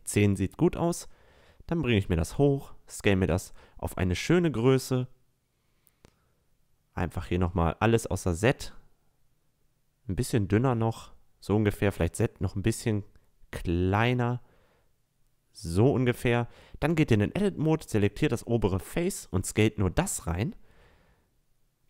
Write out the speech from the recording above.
10 sieht gut aus. Dann bringe ich mir das hoch, scale mir das auf eine schöne Größe. Einfach hier nochmal alles außer Z. Ein bisschen dünner noch, so ungefähr, vielleicht Z noch ein bisschen kleiner. So ungefähr. Dann geht ihr in den Edit-Mode, selektiert das obere Face und scaled nur das rein.